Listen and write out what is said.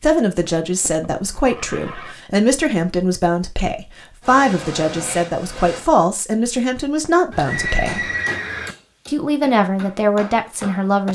7 of the judges said that was quite true, and Mr. Hampton was bound to pay. 5 of the judges said that was quite false, and Mr. Hampton was not bound to pay. Cutely than ever that there were depths in her lover's